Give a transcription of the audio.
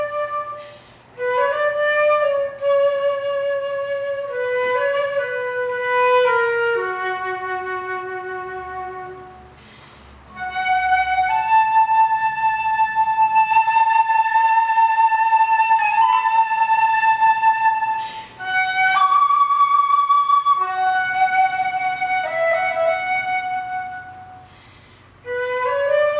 (no speech)